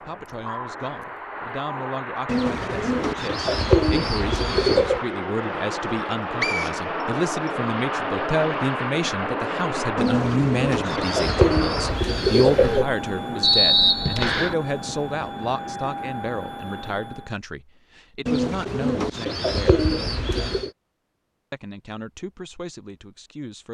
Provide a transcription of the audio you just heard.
Palpatine Hall was gone. The Dom no longer occupied the desk. Inquiries, discreetly worded as to be uncompromising, elicited from the maitre d'hotel the information that the house had been under new management these 18 months. The old proprietor was dead, and his widow had sold out, lock, stock, and barrel, and retired to the country. It was not known exactly where. Second encounter too persuasively to excuse further